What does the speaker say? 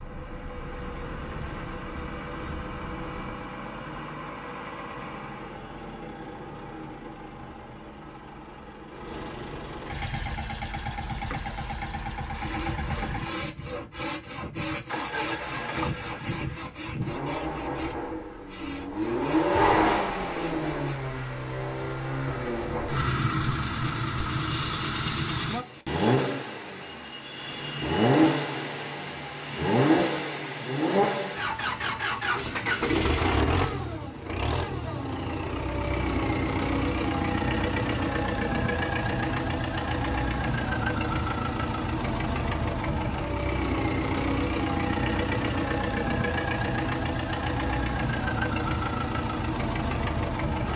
(no speech)